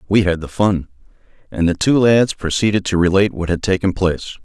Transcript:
We had the fun. And the two lads proceeded to relate what had taken place.